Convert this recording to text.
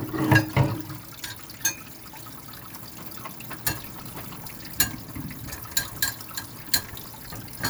(no speech)